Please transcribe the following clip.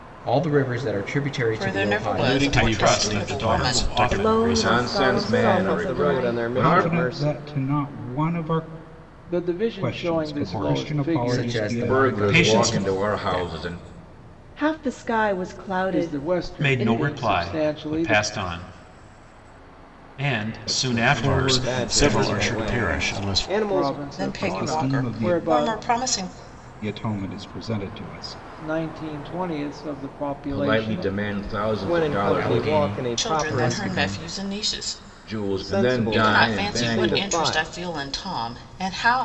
All the rivers that are tributary to the Ohio. Alluding to trust that the daughters will often nonsense, man. That cannot one of our division showing this Christian apologies walk into our houses and half the sky was clouded. Made no reply, but passed on. And soon afterwards, several are sure to perish unless animals then piggy longer were more promising. The atonement is presented to us. 19/20 of the population politely demand thousands of dollars in children that her nephews and nieces. Jewels and then die and fancy what interest I feel in Tom and how